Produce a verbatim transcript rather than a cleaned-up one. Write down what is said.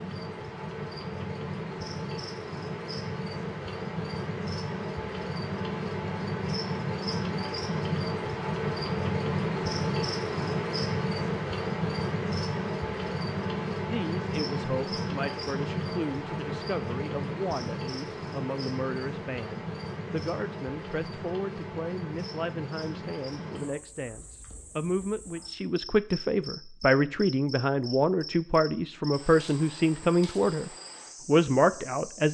These, it was hoped, might furnish a clue to the discovery of one, at least, among the murderous band. The guardsman pressed forward to claim Miss Liebenheim's hand for the next dance, a movement which she was quick to favor, by retreating behind one or two parties from a person who seemed coming toward her, was marked out as